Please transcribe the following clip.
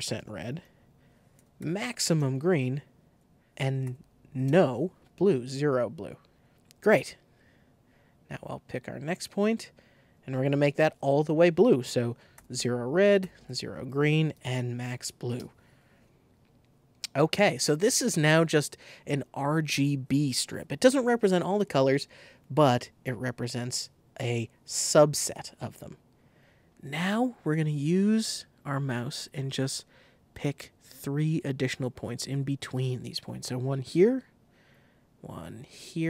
red, maximum green, and no blue, 0 blue. Great. Now I'll pick our next point, and we're going to make that all the way blue. So 0 red, 0 green, and max blue. Okay, so this is now just an RGB strip. It doesn't represent all the colors, but it represents a subset of them. Now we're going to use our mouse and just pick 3 additional points in between these points. So 1 here, 1 here,